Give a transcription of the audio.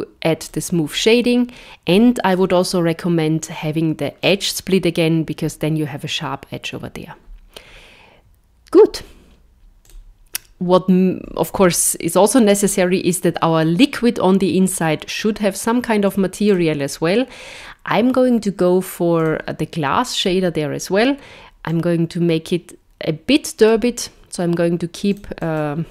add the smooth shading, and I would also recommend having the edge split again, because then you have a sharp edge over there. Good. What of course is also necessary is that our liquid on the inside should have some kind of material as well. I'm going to go for the glass shader there as well. I'm going to make it a bit turbid, so I'm going to keep